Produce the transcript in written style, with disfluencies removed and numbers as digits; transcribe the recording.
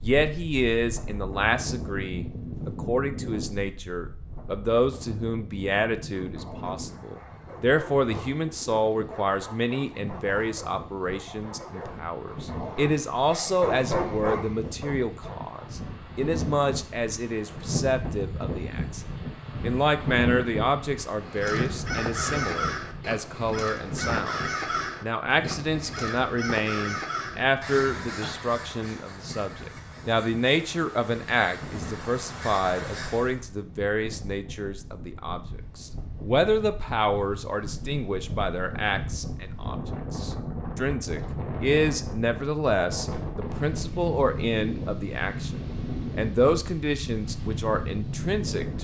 Yet he is in the last degree, according to his nature, of those to whom beatitude is possible. Therefore, the human soul requires many and various operations and powers. It is also, as it were, the material cause, inasmuch as it is receptive of the accident. In like manner, the objects are various and dissimilar, as color and sound. Now, accidents cannot remain after the destruction of the subject. Now, the nature of an act is diversified according to the various natures of the objects, whether the powers are distinguished by their acts and objects. Extrinsic is, nevertheless, the principle or end of the action, and those conditions which are intrinsic